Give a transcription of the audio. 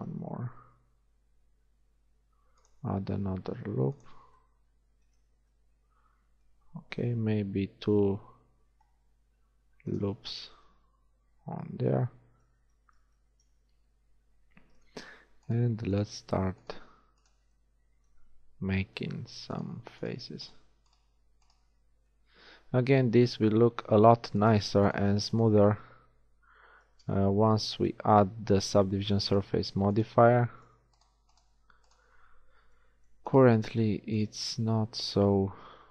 one more, add another loop. Okay, maybe 2 loops on there, and let's start making some faces. Again, this will look a lot nicer and smoother once we add the subdivision surface modifier. Currently it's not so